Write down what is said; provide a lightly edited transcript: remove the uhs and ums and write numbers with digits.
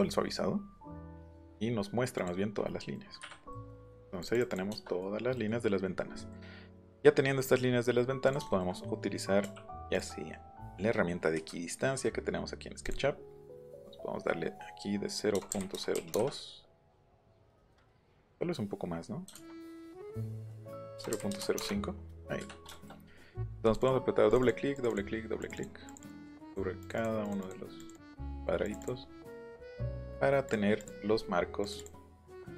el suavizado y nos muestra más bien todas las líneas. Entonces ya tenemos todas las líneas de las ventanas. Ya teniendo estas líneas de las ventanas podemos utilizar ya sea la herramienta de equidistancia que tenemos aquí en SketchUp. Podemos darle aquí de 0.02. Solo es un poco más, ¿no? 0.05. Ahí. Entonces podemos apretar doble clic, doble clic, doble clic sobre cada uno de los cuadraditos para tener los marcos